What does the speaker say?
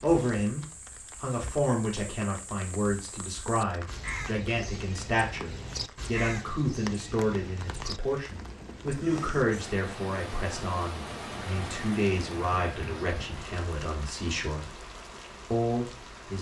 Over him hung a form which I cannot find words to describe, gigantic in stature, yet uncouth and distorted in its proportion. With new courage, therefore, I pressed on, and in 2 days arrived at a wretched hamlet on the seashore. Old,